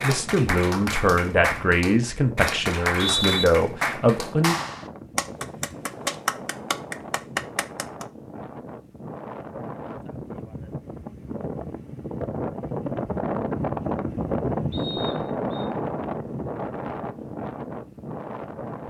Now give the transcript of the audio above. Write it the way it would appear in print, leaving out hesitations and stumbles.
Mr. Bloom turned at Gray's confectioner's window of